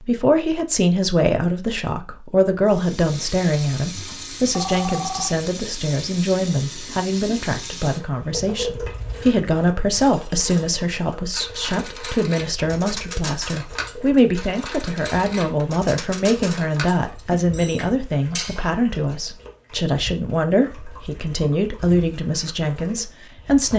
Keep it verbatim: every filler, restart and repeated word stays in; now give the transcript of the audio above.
Before he had seen his way out of the shock, or the girl had done staring at him, Missus Jenkins descended the stairs and joined them, having been attracted by the conversation. She had gone up herself as soon as her shop was shut, to administer a mustard plaster. We may be thankful to her admirable mother for making her in that, as in many other things, a pattern to us. "But I shouldn't wonder," he continued, alluding to Missus Jenkins, and sniffing